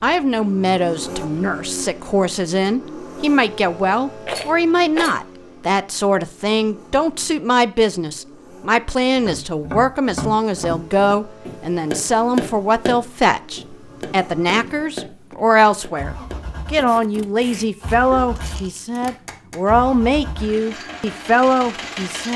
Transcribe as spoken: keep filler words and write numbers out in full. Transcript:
I have no meadows to nurse sick horses in. He might get well, or he might not. That sort of thing don't suit my business. My plan is to work them as long as they'll go, and then sell them for what they'll fetch. At the knackers, or elsewhere. Get on, you lazy fellow, he said, or I'll make you. Fellow, he said.